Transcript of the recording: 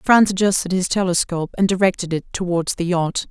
Franz adjusted his telescope and directed it towards the yacht.